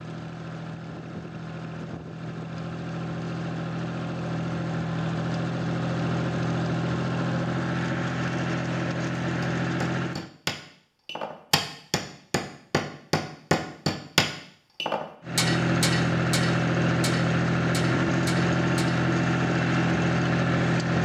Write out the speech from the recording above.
(no speech)